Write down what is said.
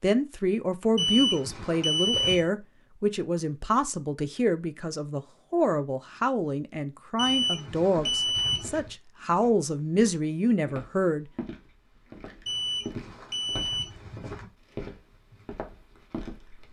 Then 3 or 4 bugles played a little air, which it was impossible to hear because of the horrible howling and crying of dogs. Such howls of misery you never heard.